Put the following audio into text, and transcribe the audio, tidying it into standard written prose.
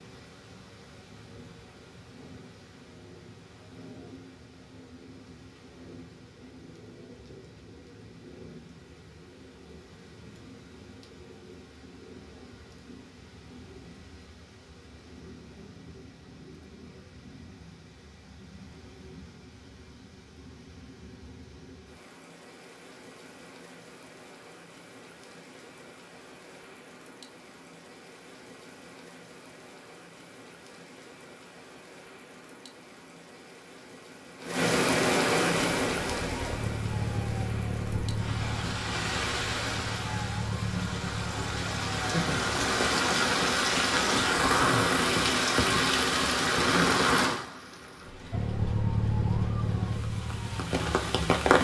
(no speech)